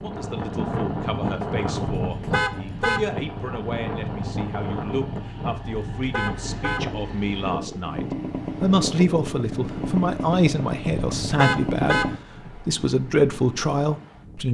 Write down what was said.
What does the little fool cover her face for? Pull your apron away and let me see how you look after your freedom of speech of me last night. I must leave off a little, for my eyes and my head are sadly bad. This was a dreadful trial.